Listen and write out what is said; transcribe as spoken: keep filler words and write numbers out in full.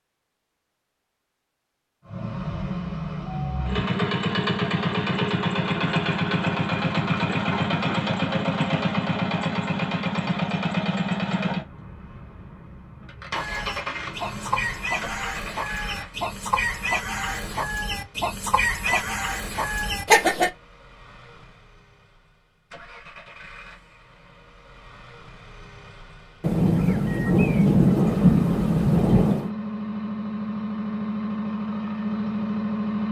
(no speech)